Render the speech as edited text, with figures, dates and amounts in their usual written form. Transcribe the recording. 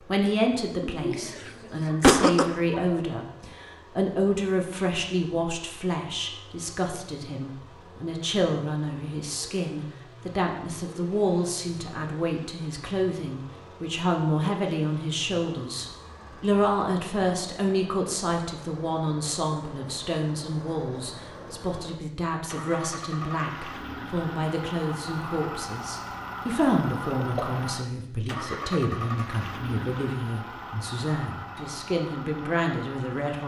When he entered the place, an unsavoury odour, an odour of freshly washed flesh, disgusted him, and a chill ran over his skin. The dampness of the walls seemed to add weight to his clothing, which hung more heavily on his shoulders. Laurent at first only caught sight of the one ensemble of stones and walls, spotted with dabs of russet and black, formed by the clothes and corpses. He found the former commissary of police at table in the company of Olivier and Suzanne. His skin had been branded with a red-hot